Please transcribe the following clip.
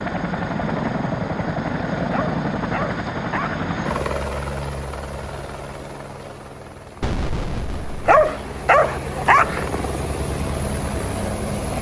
(no speech)